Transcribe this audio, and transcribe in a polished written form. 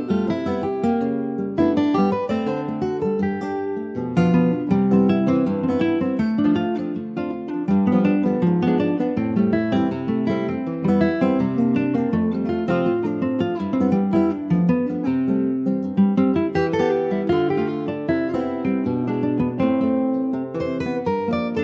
(no speech)